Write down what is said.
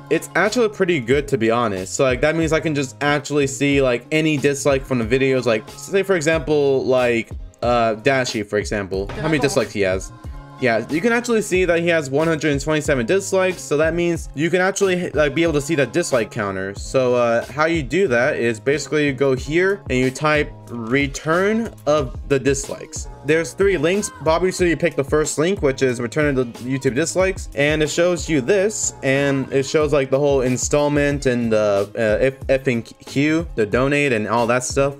it's actually pretty good, to be honest. So like that means I can just actually see like any dislike from the videos. Like say for example, like Dashie, for example, how many dislikes he has. Yeah, you can actually see that he has 127 dislikes. So that means you can actually like be able to see that dislike counter. So how you do that is basically you go here and you type return of the dislikes. There's 3 links. Obviously you pick the first link, which is return of the YouTube dislikes, and it shows you this, and it shows like the whole installment and the FNQ, the donate and all that stuff.